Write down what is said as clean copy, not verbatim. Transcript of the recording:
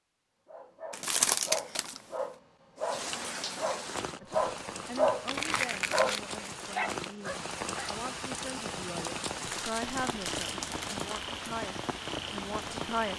And it's only then that I will understand the meaning. I want to be friends with you, Elliot. For I have no friends. I want to Caius.